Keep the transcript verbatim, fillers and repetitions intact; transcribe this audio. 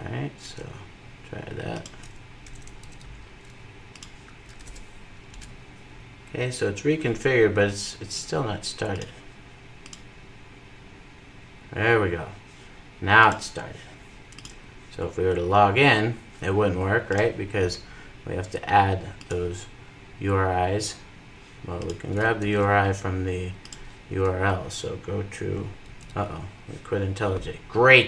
Alright, so try that. Okay, so it's reconfigured, but it's it's still not started. There we go. Now it's started. So if we were to log in, it wouldn't work, right? Because we have to add those U R Is. Well, we can grab the U R I from the U R L. So go to, uh-oh, we quit IntelliJ. Great.